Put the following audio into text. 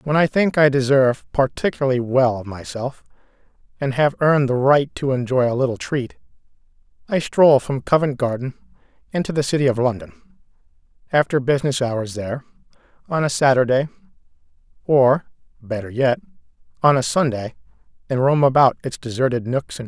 When I think I deserve particularly well of myself, and have earned the right to enjoy a little treat, I stroll from Covent Garden into the City of London, after business hours there, on a Saturday, or, better yet, on a Sunday, and roam about its deserted nooks and